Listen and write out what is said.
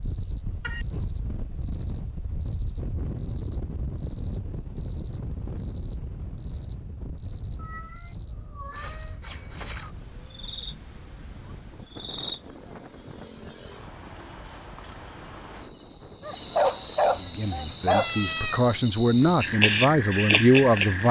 These precautions were not inadvisable in view of the